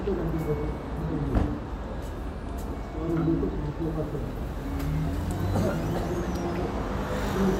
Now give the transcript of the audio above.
(no speech)